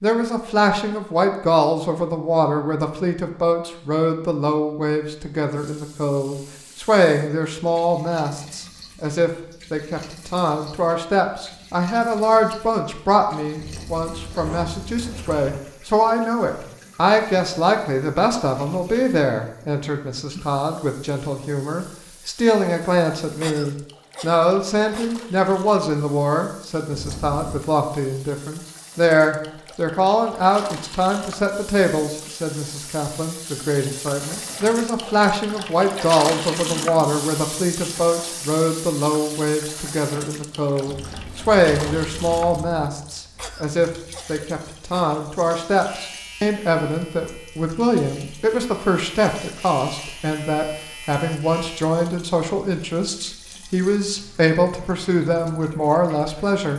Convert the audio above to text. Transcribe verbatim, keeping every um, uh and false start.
There was a flashing of white gulls over the water where the fleet of boats rode the low waves together in the cove, swaying their small masts as if they kept time to our steps. I had a large bunch brought me once from Massachusetts way, so I know it. I guess likely the best of them will be there, answered Missus Todd with gentle humor, stealing a glance at me. No, Sandy never was in the war, said Missus Todd with lofty indifference. There, they're calling out it's time to set the tables, said Missus Kaplan with great excitement. There was a flashing of white gulls over the water where the fleet of boats rode the low waves together in the cove, swaying their small masts as if they kept time to our steps. It became evident that with William it was the first step that cost, and that, having once joined in social interests, he was able to pursue them with more or less pleasure.